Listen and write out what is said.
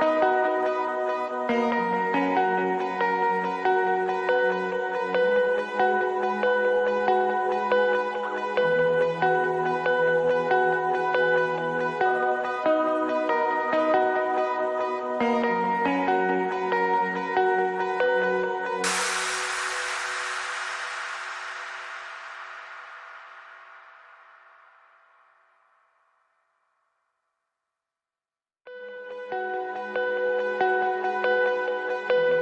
(no speech)